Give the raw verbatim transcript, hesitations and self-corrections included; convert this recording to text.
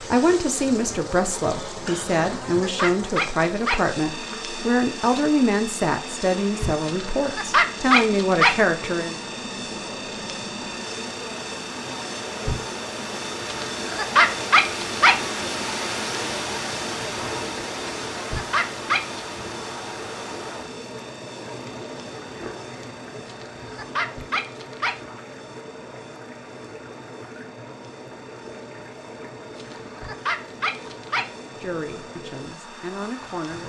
"I want to see Mister Breslow," he said, and was shown to a private apartment where an elderly man sat studying several reports, telling me what a character is. Jury returns, and on a corner